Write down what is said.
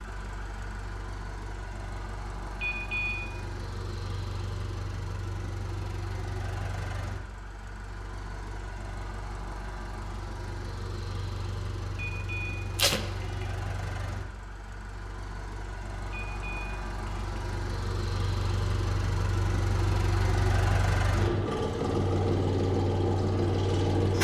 (no speech)